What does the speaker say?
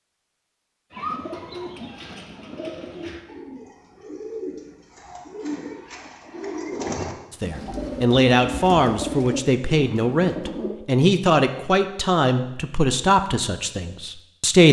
there and laid out farms for which they paid no rent, and he thought it quite time to put a stop to such things. Stay